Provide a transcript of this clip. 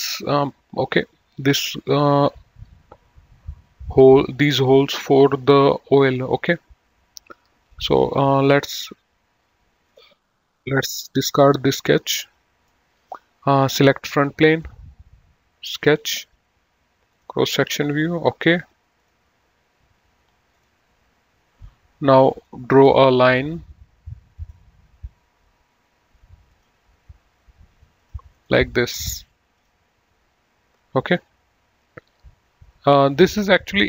okay, this these holes for the oil. Okay, so let's discard this sketch. Select front plane, sketch, cross section view. Okay, now draw a line like this. Okay, this is actually